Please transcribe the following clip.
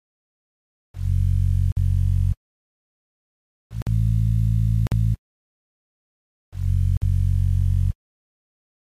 (no speech)